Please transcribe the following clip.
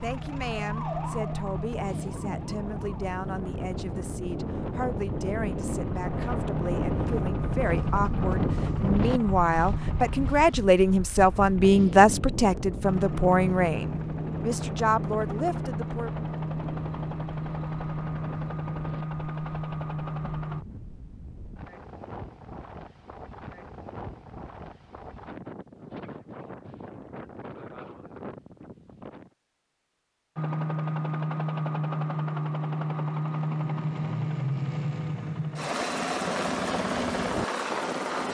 Thank you, ma'am, said Toby as he sat timidly down on the edge of the seat, hardly daring to sit back comfortably and feeling very awkward meanwhile, but congratulating himself on being thus protected from the pouring rain. Mr. Joblord lifted the poor...